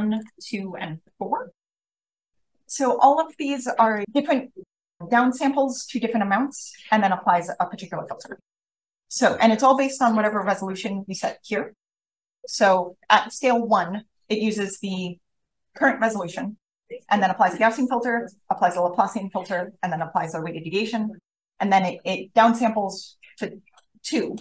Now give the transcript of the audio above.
1, 2, and 4. So all of these are different down samples to different amounts, and then applies a particular filter. So, and it's all based on whatever resolution we set here. So at scale 1, it uses the current resolution, and then applies the Gaussian filter, applies a Laplacian filter, and then applies a weighted deviation. And then it downsamples to 2,